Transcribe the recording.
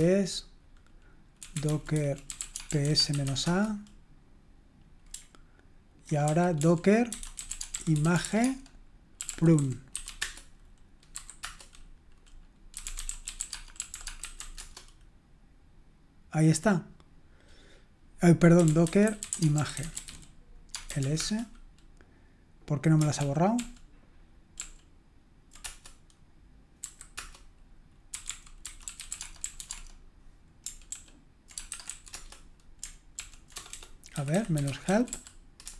es docker ps-a y ahora docker image prune. Ahí está. Ay, perdón, docker image ls. ¿Por qué no me las ha borrado? A ver, menos help.